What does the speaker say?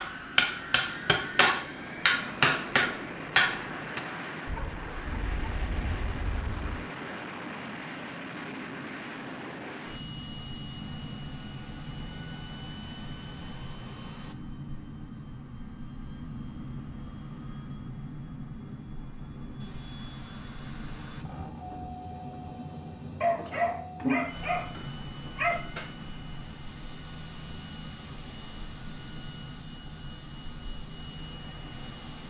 (no speech)